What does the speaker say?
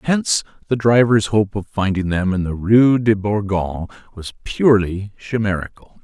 Hence, the driver's hope of finding them in the Rue de Bourgogne was purely chimerical.